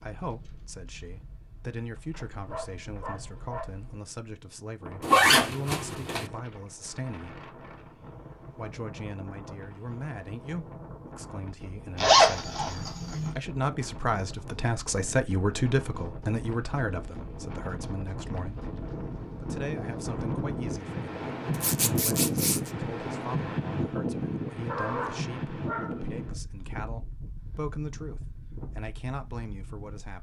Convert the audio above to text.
"I hope," said she, "that in your future conversation with Mr. Carlton on the subject of slavery, you will not speak of the Bible as a standing it." "Why, Georgiana, my dear, you are mad, ain't you?" exclaimed he in an excited tone. "I should not be surprised if the tasks I set you were too difficult, and that you were tired of them," said the herdsman next morning. "But today I have something quite easy for you." When he told his father-in-law, the herdsman, what he had done with the sheep, the pigs, and cattle, spoken the truth, and I cannot blame you for what has happened.